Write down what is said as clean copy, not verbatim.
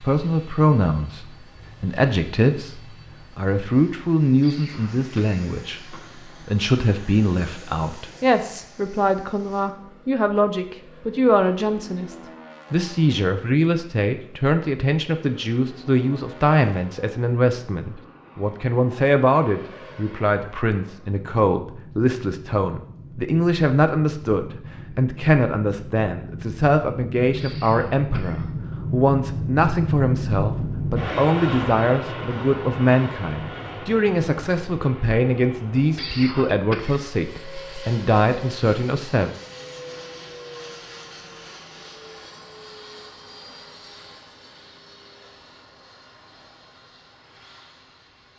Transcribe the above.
Personal pronouns and adjectives are a fruitful nuisance in this language, and should have been left out. Yes, replied Conrad, you have logic, but you are a Jansenist. This seizure of real estate turned the attention of the Jews to the use of diamonds as an investment. What can one say about it? Replied the prince in a cold, listless tone. The English have not understood, and cannot understand, the self-abnegation of our emperor, who wants nothing for himself, but only desires the good of mankind. During a successful campaign against these people Edward fell sick, and died in 1307.